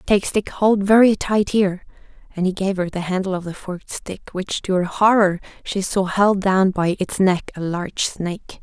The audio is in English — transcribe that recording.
Take stick, hold very tight here." And he gave her the handle of the forked stick, which to her horror she saw held down by its neck a large snake.